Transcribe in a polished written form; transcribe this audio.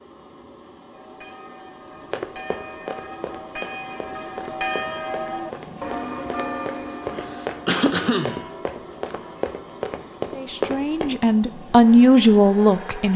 A strange and unusual look in